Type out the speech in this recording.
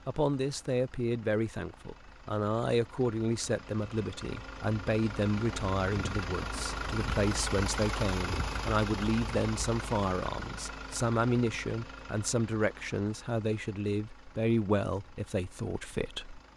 Upon this they appeared very thankful, and I accordingly set them at liberty, and bade them retire into the woods, to the place whence they came, and I would leave them some firearms, some ammunition, and some directions how they should live very well if they thought fit.